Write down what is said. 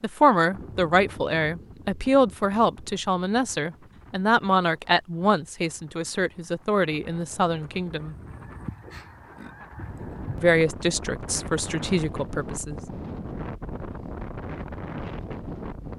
The former, the rightful heir, appealed for help to Shalmaneser, and that monarch at once hastened to assert his authority in the southern kingdom. Various districts for strategical purposes.